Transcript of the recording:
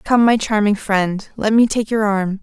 Come, my charming friend, let me take your arm.